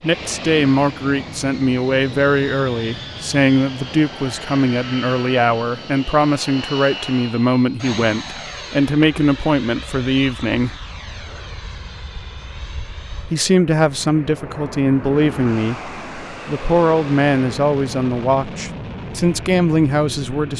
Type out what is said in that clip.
Next day Marguerite sent me away very early, saying that the Duke was coming at an early hour, and promising to write to me the moment he went, and to make an appointment for the evening. He seemed to have some difficulty in believing me. The poor old man is always on the watch. Since gambling houses were